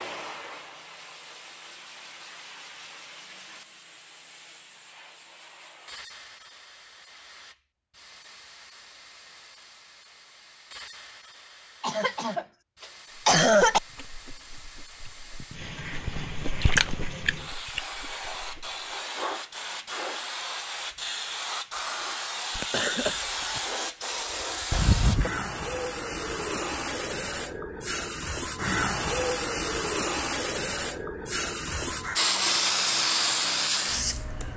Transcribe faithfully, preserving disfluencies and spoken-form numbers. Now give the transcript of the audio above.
(no speech)